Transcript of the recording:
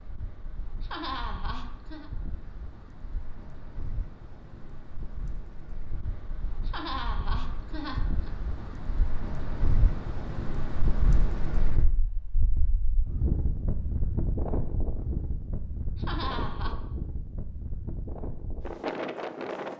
(no speech)